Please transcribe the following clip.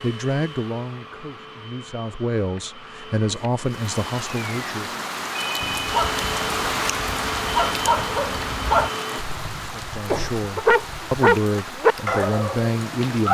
They dragged along the coast of New South Wales, and as often as the hostile nature on shore, Hubbleberg and the Lembang Indian